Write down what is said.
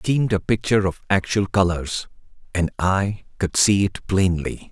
seemed a picture of actual colors, and I could see it plainly.